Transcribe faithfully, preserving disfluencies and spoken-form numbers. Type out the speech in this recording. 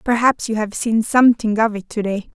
Perhaps you have seen something of it today.